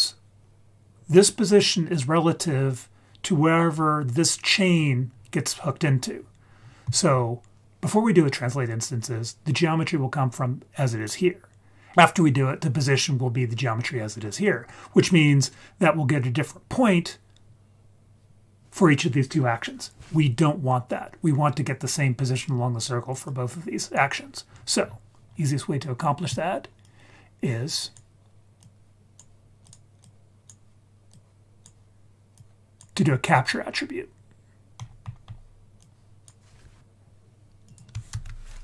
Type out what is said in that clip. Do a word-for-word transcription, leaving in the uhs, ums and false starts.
This position is relative to wherever this chain gets hooked into. So before we do a translate instances, the geometry will come from as it is here. After we do it, the position will be the geometry as it is here, which means that we'll get a different point for each of these two actions. We don't want that. We want to get the same position along the circle for both of these actions. So, easiest way to accomplish that is to do a capture attribute.